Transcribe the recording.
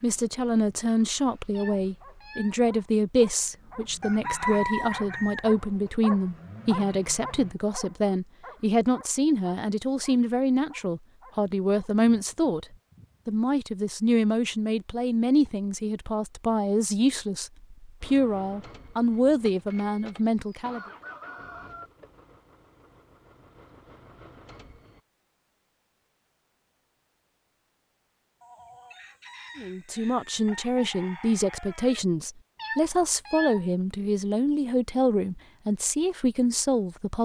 Mr. Challoner turned sharply away, in dread of the abyss which the next word he uttered might open between them. He had accepted the gossip then. He had not seen her, and it all seemed very natural, hardly worth a moment's thought. The might of this new emotion made plain many things he had passed by as useless, puerile, unworthy of a man of mental calibre. Too much and cherishing these expectations, let us follow him to his lonely hotel room and see if we can solve the puzzle.